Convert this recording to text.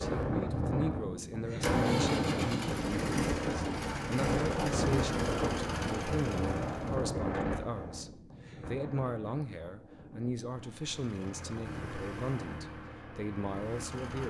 agreed with the Negroes in the restoration of the and that their appreciation of the culture and opinion corresponded with ours. They admire long hair and use artificial means to make it appear abundant. They admire also a beard.